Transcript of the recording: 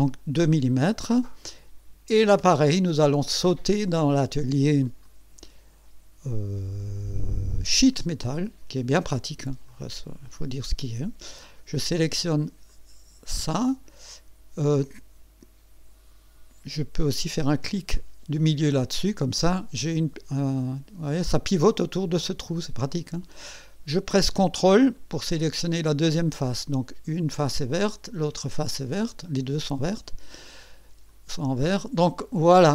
Donc 2 mm. Et l'appareil, nous allons sauter dans l'atelier sheet metal, qui est bien pratique, hein. Il faut dire ce qui est. Je sélectionne ça. Je peux aussi faire un clic du milieu là-dessus, comme ça, j'ai vous voyez, ça pivote autour de ce trou, c'est pratique, hein. Je presse CTRL pour sélectionner la deuxième face. Donc une face est verte, l'autre face est verte, les deux sont vertes, sont en vert. Donc voilà.